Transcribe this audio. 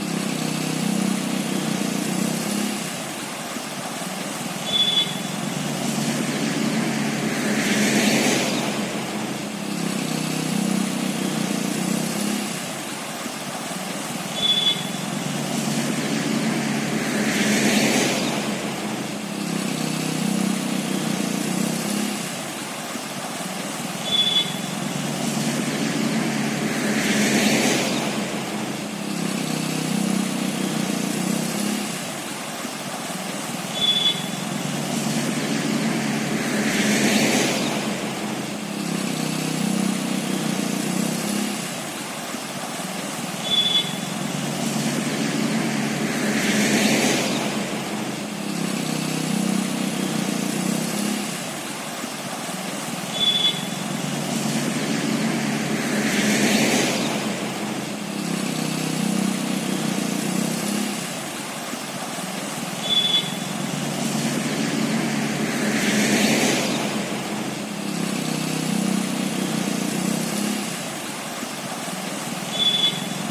(no speech)